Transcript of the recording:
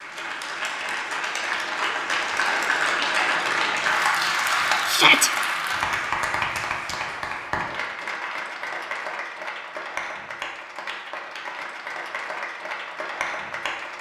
Shit!